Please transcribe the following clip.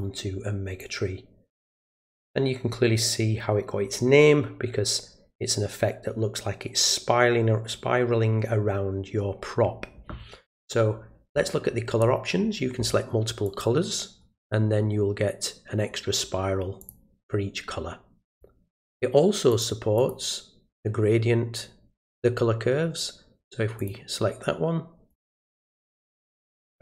onto a mega tree. And you can clearly see how it got its name, because it's an effect that looks like it's spiraling around your prop. So let's look at the color options. You can select multiple colors, and then you'll get an extra spiral for each color. It also supports the gradient, the color curves. So if we select that one,